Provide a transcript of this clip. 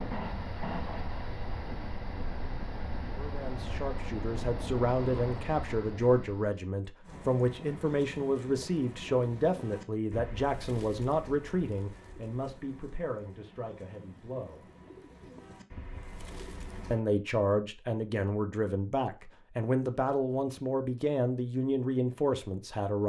Berdan's sharpshooters had surrounded and captured a Georgia regiment, from which information was received showing definitely that Jackson was not retreating and must be preparing to strike a heavy blow. Then they charged and again were driven back, and when the battle once more began, the Union reinforcements had arrived.